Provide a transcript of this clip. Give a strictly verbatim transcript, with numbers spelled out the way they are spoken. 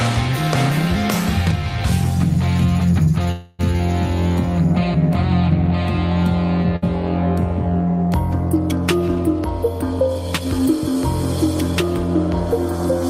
(no speech)